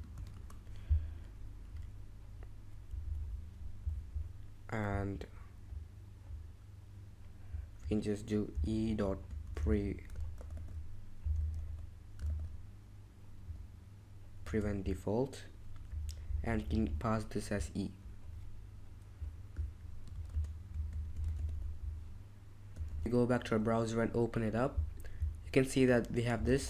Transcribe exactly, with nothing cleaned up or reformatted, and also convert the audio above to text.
and we can just do e dot pre prevent default and can pass this as e. We go back to our browser and open it up. You can see that we have this